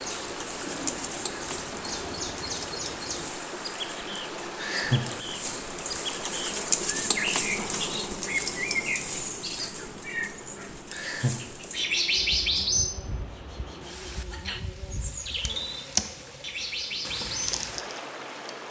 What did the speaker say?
(no speech)